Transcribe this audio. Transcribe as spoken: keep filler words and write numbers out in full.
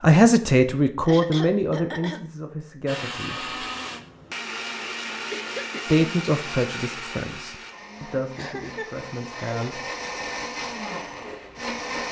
I hesitate to record the many other instances of his sagacity. Statements of prejudiced friends. It does get to the expressment stand.